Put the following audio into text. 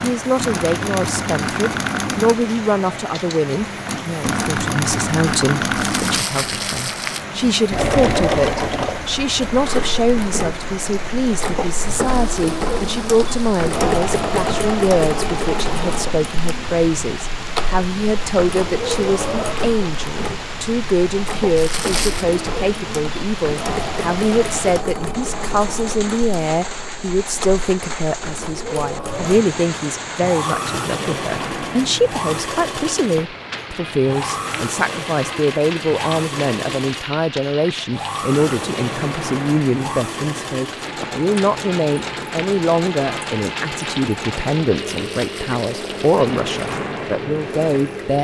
He is not a rake nor a spendthrift, nor will he run after other women. No, thought of Mrs. Houghton, but she helped her. She should have thought of it. She should not have shown herself to be so pleased with his society, and she brought to mind all those flattering words with which he had spoken her praises, how he had told her that she was an angel, too good and pure to be supposed capable of evil, how he had said that in his castles in the air he would still think of her as his wife. I really think he's very much in love with her, and she behaves quite prettily. Fulfills and sacrificed the available armed men of an entire generation in order to encompass a union with their kinsfolk, will not remain any longer in an attitude of dependence on great powers or on Russia, but will go there